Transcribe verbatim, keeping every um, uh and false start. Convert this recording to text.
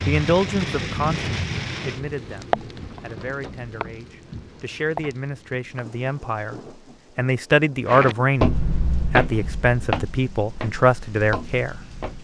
The indulgence of conscience admitted them, at a very tender age, to share the administration of the empire, and they studied the art of reigning at the expense of the people entrusted to their care.